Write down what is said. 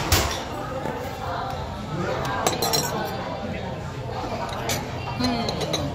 (no speech)